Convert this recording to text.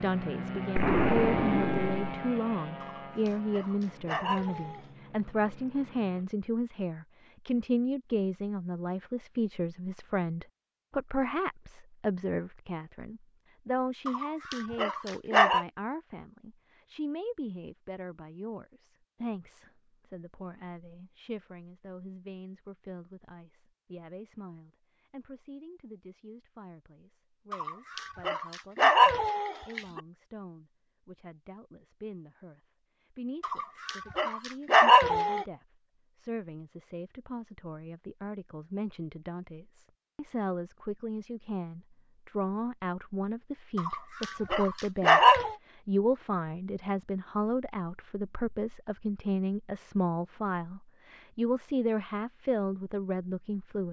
Dantes began to fear he had delayed too long ere he administered the remedy, and thrusting his hands into his hair, continued gazing on the lifeless features of his friend. "But perhaps," observed Katherine, "though she has behaved so ill by our family, she may behave better by yours." "Thanks," said the poor Abbé, shivering as though his veins were filled with ice. The Abbé smiled, and proceeding to the disused fireplace, raised, by the help of his staff, a long stone, which had doubtless been the hearth, beneath which was a cavity of considerable depth, serving as a safe depository of the articles mentioned to Dantes. "My cell as quickly as you can. Draw out one of the feet that support the bed. You will find it has been hollowed out for the purpose of containing a small phial. You will see there half filled with a red-looking fluid.